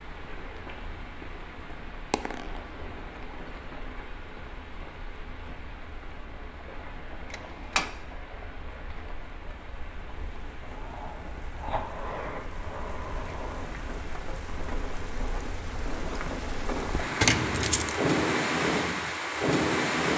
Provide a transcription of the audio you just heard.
(no speech)